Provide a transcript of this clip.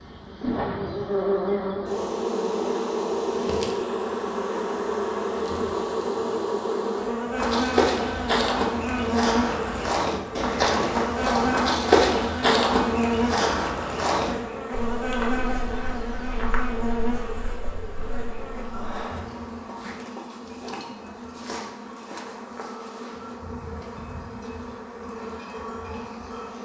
(no speech)